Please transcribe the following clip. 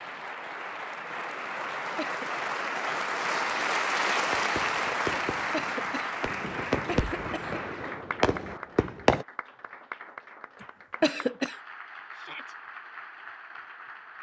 Shit.